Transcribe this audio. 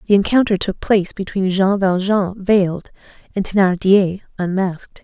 The encounter took place between Jean Valjean, veiled, and Thénardier, unmasked.